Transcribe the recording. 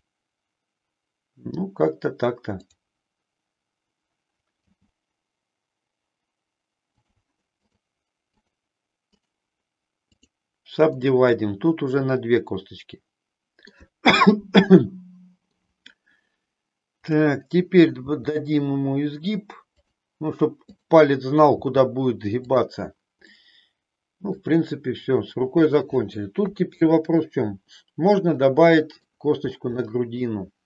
Ну, как-то так-то. Subdividing. Тут уже на 2 косточки. Так, теперь дадим ему изгиб. Ну, чтобы палец знал, куда будет сгибаться. Ну, в принципе, все. С рукой закончили. Тут теперь вопрос в чем? Можно добавить косточку на грудину.